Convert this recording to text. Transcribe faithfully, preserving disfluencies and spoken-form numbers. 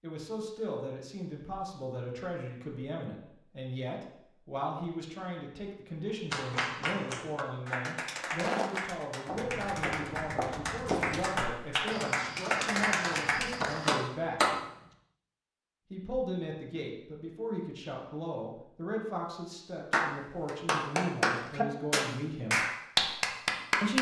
It was so still that it seemed impossible that a tragedy could be imminent. And yet, while he was trying to take the conditions in, one of the quarreling men, then was told to whip out his revolver before his level if they had struck the muzzle of his pistol into his back. He pulled in at the gate, but before he could shout hello, the Red Fox had stepped from the porch into the moonlight and was going to meet him.